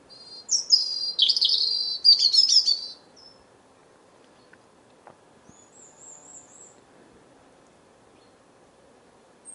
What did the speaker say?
(no speech)